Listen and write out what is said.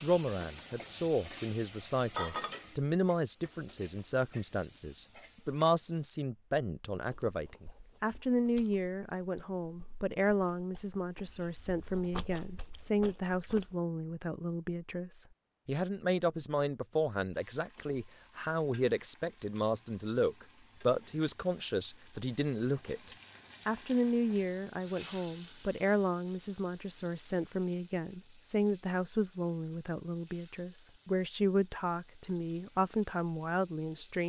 Romeran had sought in his recital to minimise differences in circumstances, but Marsden seemed bent on aggravating. After the New Year I went home, but ere long Mrs. Montresor sent for me again, saying that the house was lonely without little Beatrice. He hadn't made up his mind beforehand exactly how he had expected Marsden to look, but he was conscious that he didn't look it. After the New Year I went home, but ere long Mrs. Montresor sent for me again, saying that the house was lonely without little Beatrice, where she would talk to me, oftentimes wildly and strangely.